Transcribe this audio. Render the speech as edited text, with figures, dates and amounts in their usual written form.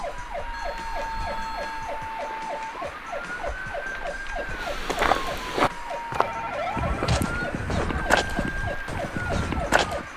(no speech)